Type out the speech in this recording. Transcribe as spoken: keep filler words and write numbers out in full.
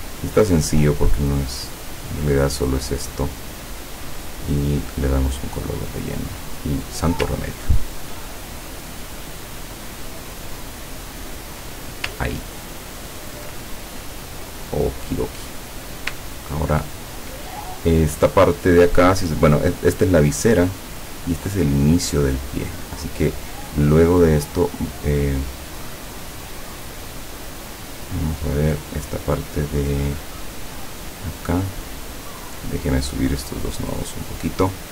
Está sencillo porque no es, en realidad solo es esto, y le damos un color de relleno y santo remedio. Ahí. Okidoki. Ahora esta parte de acá, bueno, esta es la visera y este es el inicio del pie, así que luego de esto eh, vamos a ver esta parte de acá. Déjenme subir estos dos nodos un poquito.